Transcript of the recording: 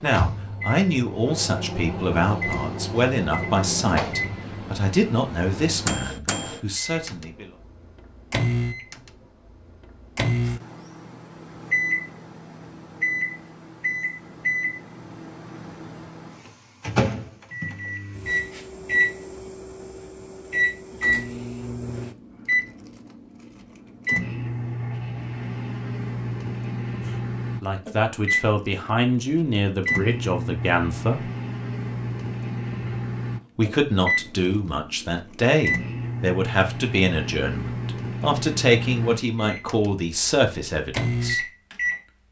Now, I knew all such people of our parts well enough by sight, but I did not know this man, who certainly belonged. Like that which fell behind you near the bridge of the Ganther. We could not do much that day. There would have to be an adjournment, after taking what he might call the surface evidence.